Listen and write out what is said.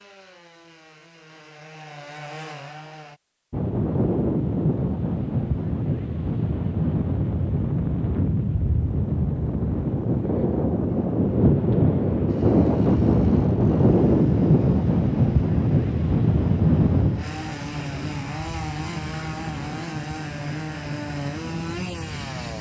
(no speech)